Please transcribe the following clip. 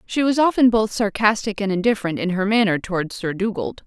She was often both sarcastic and indifferent in her manner towards Sir Dugald.